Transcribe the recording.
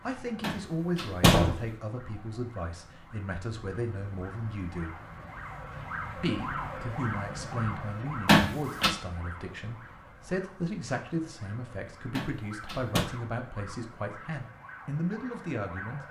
I think it is always right to take other people's advice in matters where they know more than you do. B, to whom I explained my leaning towards this style of diction, said that exactly the same effect could be produced by writing about places quite in the middle of the argument.